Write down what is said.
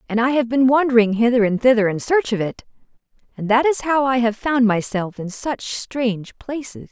and I have been wandering hither and thither in search of it, and that is how I have found myself in such strange places.